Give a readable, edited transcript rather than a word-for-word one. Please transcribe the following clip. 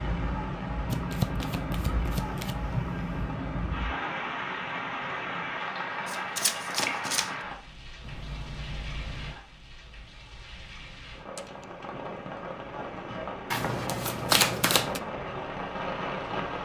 (no speech)